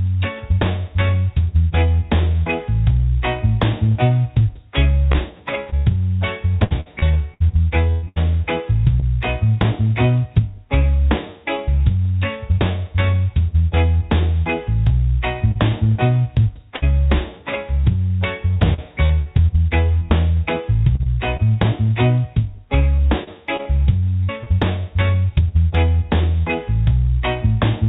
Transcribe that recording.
(no speech)